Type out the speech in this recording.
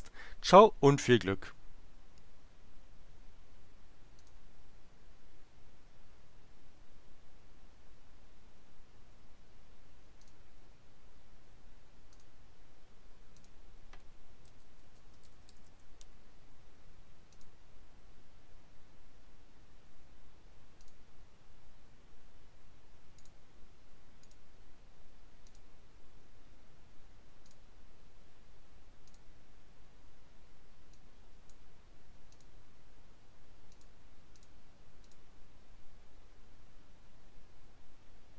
Ciao und viel Glück!